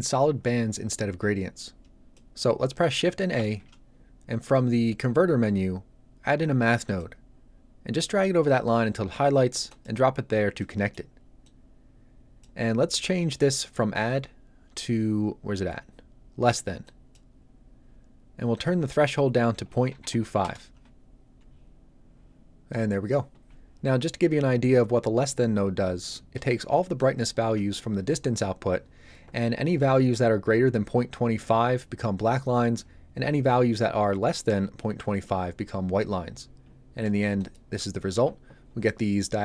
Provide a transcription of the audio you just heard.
solid bands instead of gradients. So let's press Shift and A, and from the converter menu, add in a math node, and just drag it over that line until it highlights and drop it there to connect it. And let's change this from add to, where's it at? Less than. And we'll turn the threshold down to 0.25. And there we go. Now just to give you an idea of what the less than node does, it takes all of the brightness values from the distance output, and any values that are greater than 0.25 become black lines, and any values that are less than 0.25 become white lines. And in the end, this is the result. We get these